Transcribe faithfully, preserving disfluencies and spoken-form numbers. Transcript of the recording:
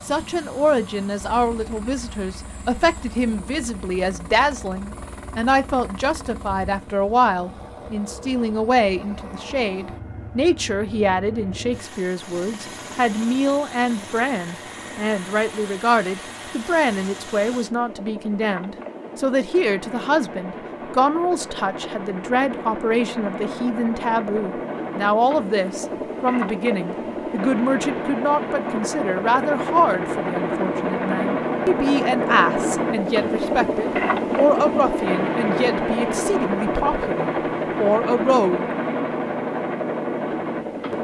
Such an origin as our little visitor's affected him visibly as dazzling, and I felt justified after a while in stealing away into the shade. Nature, he added in Shakespeare's words, had meal and bran, and, rightly regarded, the bran in its way was not to be condemned, so that here, to the husband, Goneril's touch had the dread operation of the heathen taboo. Now all of this, from the beginning, the good merchant could not but consider rather hard for the unfortunate man. He be an ass, and yet respected, or a ruffian, and yet be exceedingly popular, or a rogue,